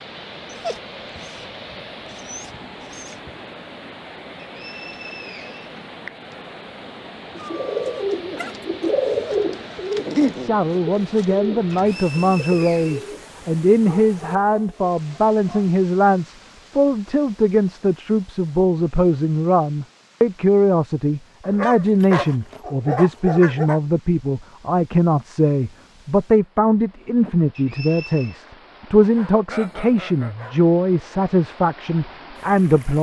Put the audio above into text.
Charles, once again the Knight of Monterey, and in his hand, while balancing his lance full tilt against the troops of bulls opposing run. Great curiosity, imagination, or the disposition of the people, I cannot say, but they found it infinitely to their taste. 'Twas intoxication of joy, satisfaction, and applause.